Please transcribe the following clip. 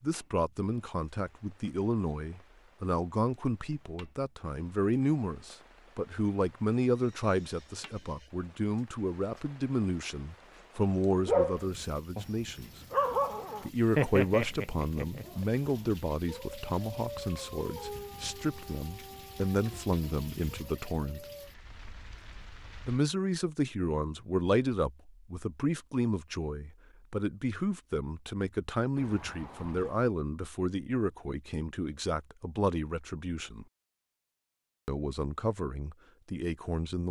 This brought them in contact with the Illinois and Algonquin people at that time very numerous, but who, like many other tribes at this epoch, were doomed to a rapid diminution from wars with other savage nations. The Iroquois rushed upon them, mangled their bodies with tomahawks and swords, stripped them, and then flung them into the torrent. The miseries of the Hurons were lighted up with a brief gleam of joy, but it behooved them to make a timely retreat from their island before the Iroquois came to exact a bloody retribution. Was uncovering the acorns in the